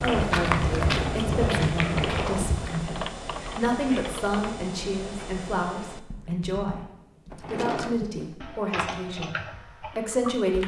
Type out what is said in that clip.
Oh, it's been disappointed. Nothing but fun and cheers and flowers and joy, without timidity or hesitation, accentuating